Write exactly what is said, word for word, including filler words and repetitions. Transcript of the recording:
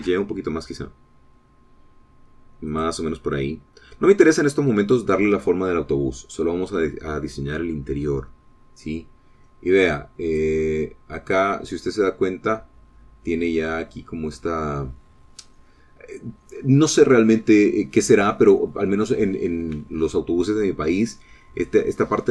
Lleva un poquito más quizá. Más o menos por ahí. No me interesa en estos momentos darle la forma del autobús. Solo vamos a, a diseñar el interior. ¿Sí? Y vea, eh, acá, si usted se da cuenta, tiene ya aquí como esta... Eh, no sé realmente eh, qué será, pero al menos en, en los autobuses de mi país, este, esta parte